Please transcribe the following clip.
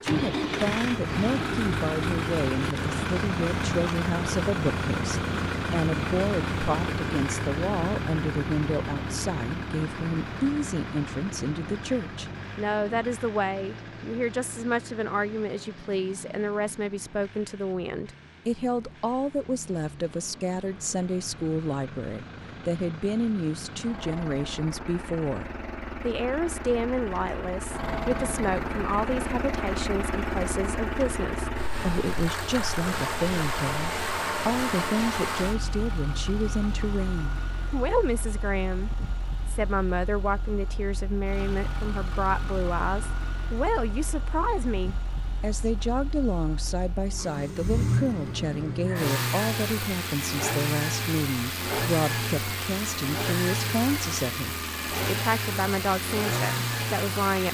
She had found that no key barred her way into this little red treasure house of a bookcase, and a board propped against the wall under the window outside gave her an easy entrance into the church. No, that is the way. You hear just as much of an argument as you please, and the rest may be spoken to the wind. It held all that was left of a scattered Sunday school library that had been in use 2 generations before. The air is dim and lightless, with the smoke from all these habitations and places of business. Oh, it was just like a fairy tale. All the things that Joyce did when she was in Touraine. Well, Mrs. Graham, said my mother, wiping the tears of merriment from her bright blue eyes. Well, you surprise me. As they jogged along side by side, the little colonel chatting gaily of all that had happened since their last meeting, Rob kept casting curious glances at him. Attracted by my dog Sancho, that was lying at